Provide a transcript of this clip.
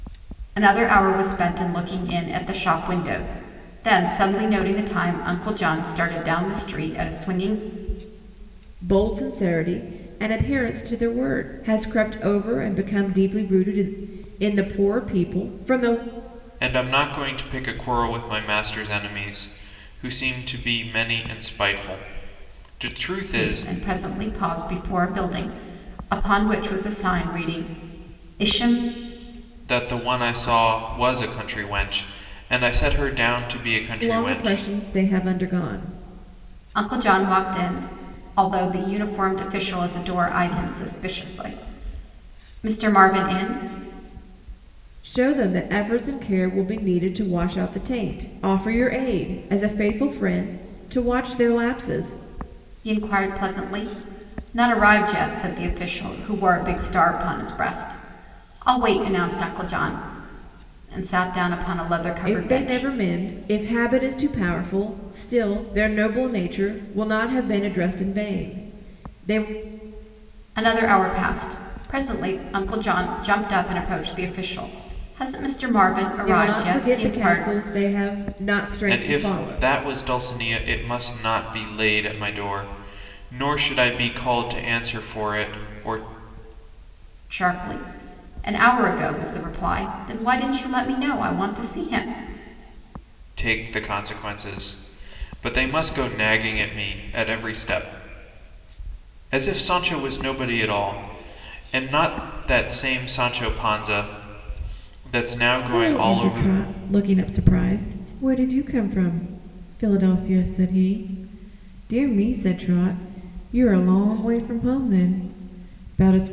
Another hour was spent in looking in at the shop windows. Then, suddenly noting the time, Uncle John started down the street at a swinging. Bold sincerity and adherence to their word has crept over and become deeply rooted in the poorer people And I'm not going to pick a quarrel with my master's enemies, who seem to be many and spiteful. The truth is... And presently paused before a building, upon which was a sign reading, Isham... That the one I saw was a country wench, and I set her down to be a country wench. Long impressions they have undergone. Uncle John walked in, although the uniformed official at the door eyed him suspiciously. Mr. Marvin in? Show them that efforts and care will be needed to wash out the taint. Offer your aid, as a faithful friend, to watch their lapses. He inquired pleasantly. Not arrived yet, said the official, who wore a big star upon his breast. I'll wait, announced Uncle John, and sat down upon a leather-covered bench. If they never mend, if habit is too powerful, still their noble nature will not have been addressed in vain. Another hour passed. Presently, Uncle John jumped up and approached the official. Hasn't Mr. Marvin arrived yet? Forget the counsels they have not strength to follow. And if that was Dulcinea, it must not be laid at my door, nor should I be called to answer for it, or... Sharply. An hour ago, was the reply. Then why didn't you let me know? I want to see him. Take the consequences. But they must go nagging at me at every step. As if Sancho was nobody at all, and not that same Sancho Panza that's now going all over... Trot, looking up surprised. Where did you come from? Philadelphia, said he. Dear me, said Trot. You're a long way from home, then. About as